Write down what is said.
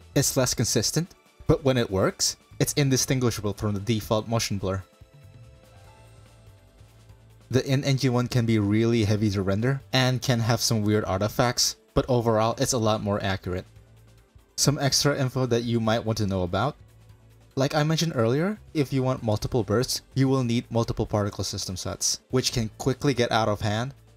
It's less consistent, but when it works, it's indistinguishable from the default motion blur. The in-engine one can be really heavy to render, and can have some weird artifacts, but overall it's a lot more accurate. Some extra info that you might want to know about. Like I mentioned earlier, if you want multiple bursts, you will need multiple particle system sets, which can quickly get out of hand,